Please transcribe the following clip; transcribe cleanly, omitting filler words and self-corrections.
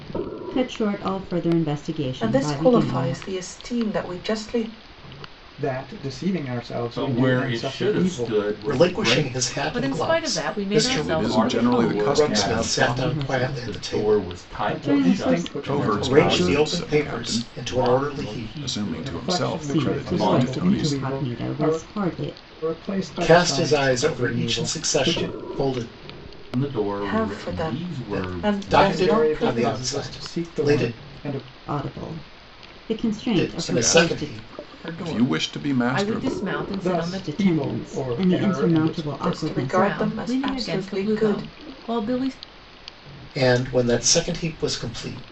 Cut short all further investigation. And this qualifies the esteem that we justly... That, deceiving ourselves, but where it should have stood, relinquishing his hat and gloves. But in spite of that, we made ourselves generally the custom. Sat down quietly at the table. Was tight arranged the open papers into an orderly heap, assuming to himself the credit belonged to Tony's. Cast his eyes over each in succession, folded. On the door, have for them, and docketed on the outside, deleted, and audible. The constraint of the second heap. If you wish to be master of dismount and sit on the attendants, and the insurmountable awkwardness regard them as absolutely good. While Billy... And when that second heap was complete,